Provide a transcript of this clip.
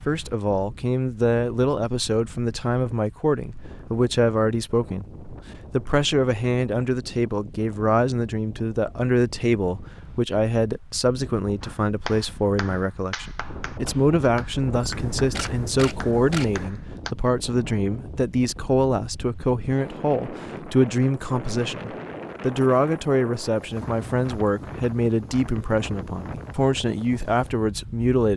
First of all came the little episode from the time of my courting, of which I have already spoken. The pressure of a hand under the table gave rise in the dream to the under the table, which I had subsequently to find a place for in my recollection. Its mode of action thus consists in so coordinating the parts of the dream that these coalesce to a coherent whole, to a dream composition. The derogatory reception of my friend's work had made a deep impression upon me. Fortunate youth afterwards mutilated